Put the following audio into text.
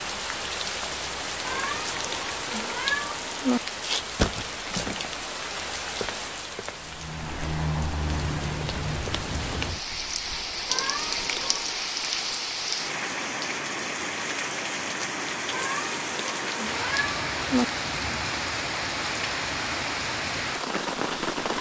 (no speech)